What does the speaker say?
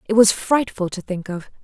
It was frightful to think of.